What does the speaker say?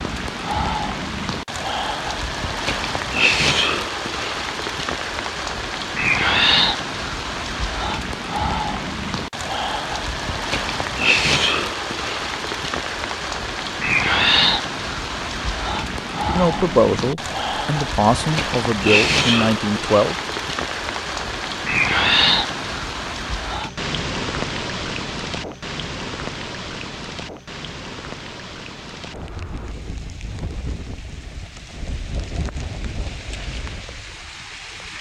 No proposal and the passing of a bill in 1912.